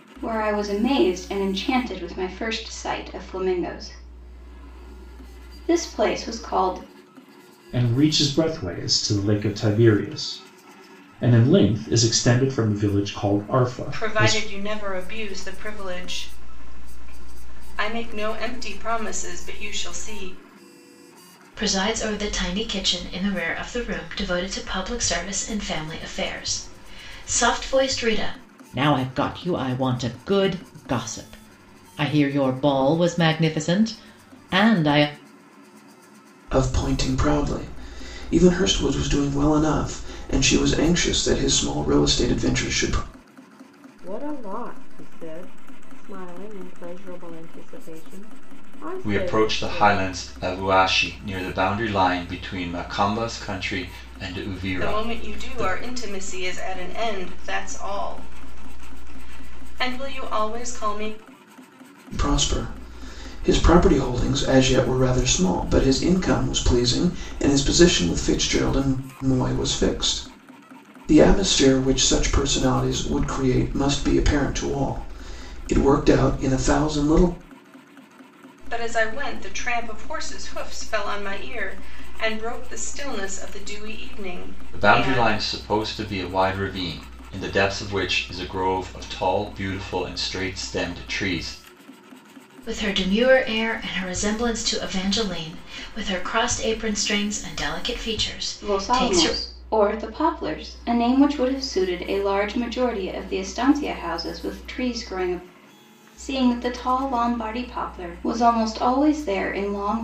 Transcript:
where I was amazed and enchanted with my first sight of flamingos. This place was called, and reaches breadthways to the Lake of Tiberias, and in length is extended from a village called Arpha. Provided you never abuse the privilege. I make no empty promises, but you shall see. Presides over the tiny kitchen in the rear of the room devoted to public service and family affairs. Soft-voiced Rita. Now I've got you, I want a good gossip. I hear your ball was magnificent, and of pointing proudly. Even Hurstwood was doing well enough, and she was anxious that his small real estate adventures should... What a lot, he said, smiling in pleasurable anticipation. We approached the highlands of Uashi, near the boundary line between Makamba's country and Uvira. The moment you do, our intimacy is at an end, that's all. And will you always call me Prosper? His property holdings as yet were rather small, but his income was pleasing, and his position with Fitzgerald and Moy was fixed. The atmosphere which such personalities would create must be apparent to all. It worked out in 1,000 little... But as I went, the tramp of horses' hoofs fell on my ear, and broke the stillness of the dewy evening. The boundary line is supposed to be a wide ravine, in the depths of which is a grove of tall, beautiful, and straight-stemmed trees. With her demure air and her resemblance to Evangeline, with her crossed apron strings and delicate features, Los Alamos, or the Poplars, a name which would have suited a large majority of the estancia houses with trees growing up, seeing that the tall Lombardy poplar was almost always there in long